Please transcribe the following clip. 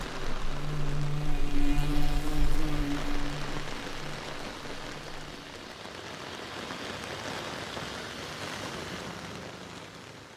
(no speech)